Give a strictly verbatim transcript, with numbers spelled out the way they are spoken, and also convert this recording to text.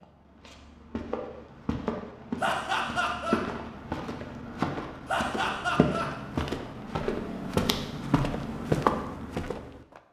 (no speech)